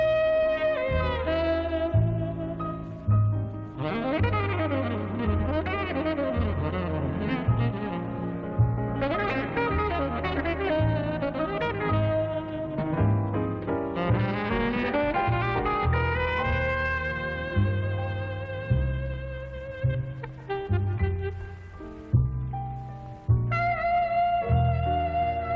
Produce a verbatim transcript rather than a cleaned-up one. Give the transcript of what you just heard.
(no speech)